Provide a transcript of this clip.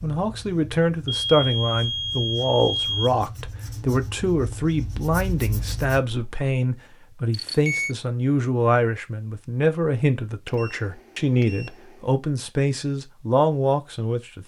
When Hawksley returned to the starting line, the walls rocked. There were 2 or 3 blinding stabs of pain, but he faced this unusual Irishman with never a hint of the torture she needed. Open spaces, long walks on which to